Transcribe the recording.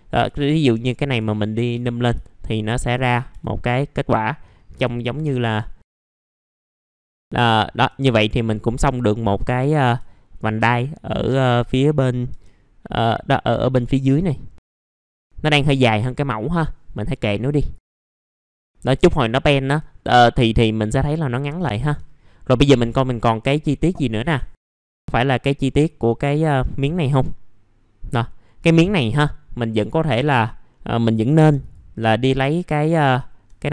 Ví dụ như cái này mà mình đi num lên thì nó sẽ ra một cái kết quả trông giống như là đó. Như vậy thì mình cũng xong được một cái vành đai ở phía bên ở bên phía dưới này. Nó đang hơi dài hơn cái mẫu ha, mình hãy kệ nó đi. Đó, chút hồi nó pen đó thì mình sẽ thấy là nó ngắn lại ha. Rồi bây giờ mình coi mình còn cái chi tiết gì nữa nè. Phải là cái chi tiết của cái miếng này không? Đó, cái miếng này ha, mình vẫn có thể là mình vẫn nên là đi lấy cái